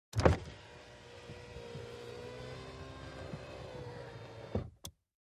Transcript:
(no speech)